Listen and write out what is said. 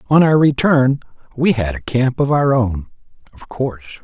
On our return, we had a camp of our own, of course.